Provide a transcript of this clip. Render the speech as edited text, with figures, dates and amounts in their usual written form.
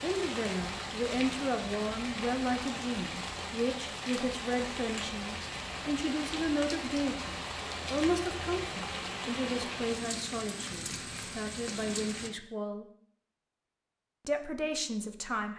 In the dinner, we enter a warm, well-lighted room, which, with its red furnishings, introduces a note of gaiety, almost of comfort, into this quasi-solitude, started by wintry squall. Depredations of time